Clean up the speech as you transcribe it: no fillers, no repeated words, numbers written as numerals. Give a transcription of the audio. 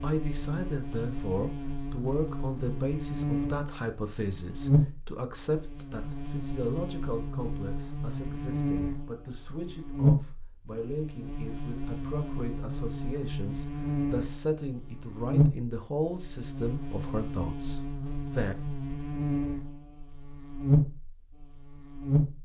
I decided therefore to work on the basis of that hypothesis, to accept that physiological complex as existing but to switch it off by linking it with appropriate associations, thus setting it right in the whole system of her thoughts. Then